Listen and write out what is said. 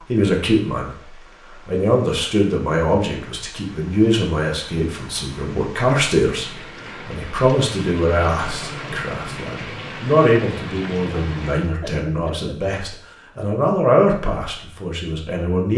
He was a cute man, and he understood that my object was to keep the news of my escape from Silverboard Carstairs, and he promised to do what I asked. Craft lad. Not able to do more than 9 or 10 knots at best, and another hour passed before she was anywhere near